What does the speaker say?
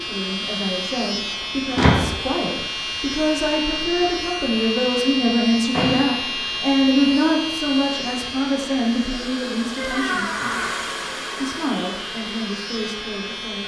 As I have said, becomes quiet, because I prefer the company of those who never answer me back, and who do not so much as condescend to pay me the least attention. He smiled and turned his face toward the fire.